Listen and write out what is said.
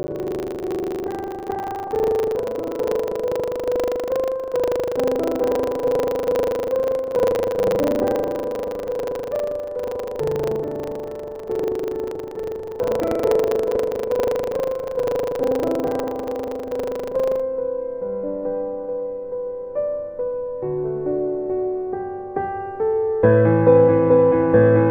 (no speech)